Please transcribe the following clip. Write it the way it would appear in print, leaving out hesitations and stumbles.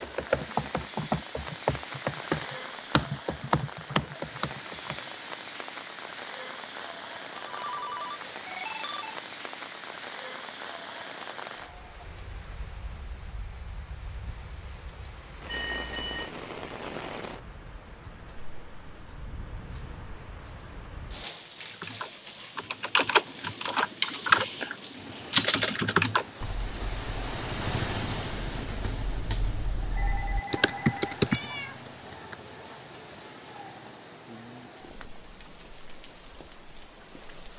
(no speech)